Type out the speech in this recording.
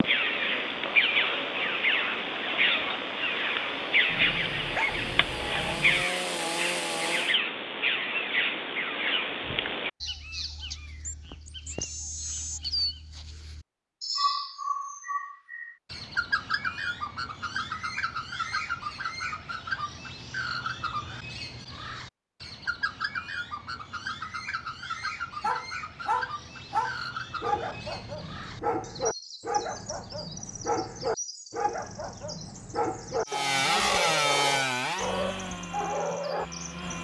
(no speech)